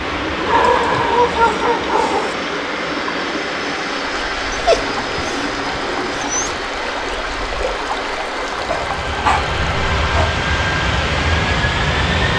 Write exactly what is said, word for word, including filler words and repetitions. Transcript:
(no speech)